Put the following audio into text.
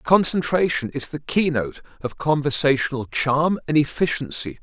Concentration is the keynote of conversational charm and efficiency.